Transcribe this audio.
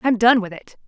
I'm done with it.